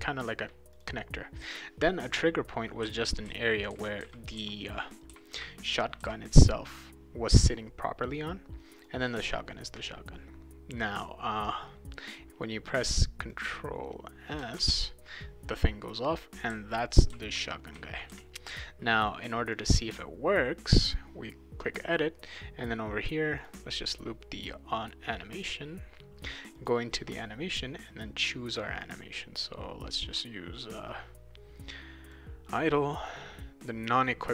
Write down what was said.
kind of like a connector. Then a trigger point was just an area where the shotgun itself was sitting properly on, and then the shotgun is the shotgun. Now when you press Control S, the thing goes off, and that's the shotgun guy. Now in order to see if it works, we click Edit, and then over here let's just loop the on animation, go into the animation, and then choose our animation. So let's just use idle, the non-equipped